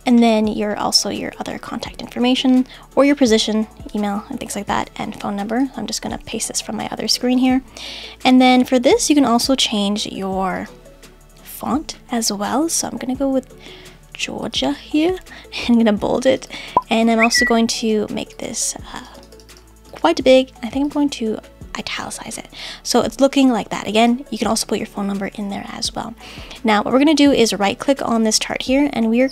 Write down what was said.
and then your other contact information, or your position, email, and things like that, and phone number. I'm just going to paste this from my other screen here. And then for this, you can also change your font as well. So I'm going to go with Georgia here. I'm going to bold it, and I'm also going to make this quite big. I think I'm going to italicize it, so it's looking like that. Again, you can also put your phone number in there as well. Now what we're going to do is right click on this chart here, and we are